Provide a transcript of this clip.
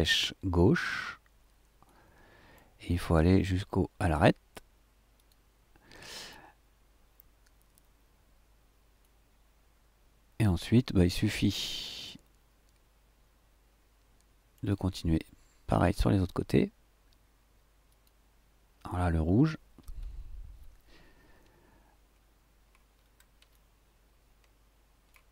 flèche gauche. Et il faut aller à l'arête. Et ensuite, il suffit de continuer pareil sur les autres côtés. Voilà le rouge.